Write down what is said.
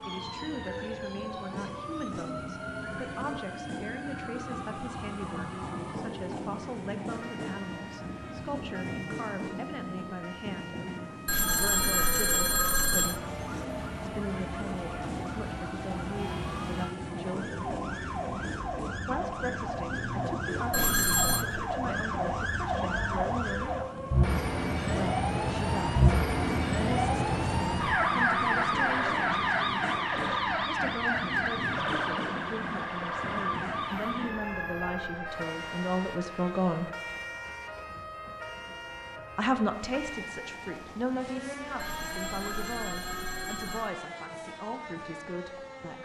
It is true that these remains were not human bones, but objects bearing the traces of his handiwork, such as fossil leg bones of animals, sculptured and carved evidently by the hand of Whilst breakfasting, I took the opportunity to put to my uncle the question where we were now. Well, she died, and my sisters, and to my strange things. Mr. Bronte told me to bring her in her silence, and then he remembered the lie she had told, and all that was foregone. I have not tasted such fruit, no, not even once, since I was a boy. And to boys I fancy all fruit is good.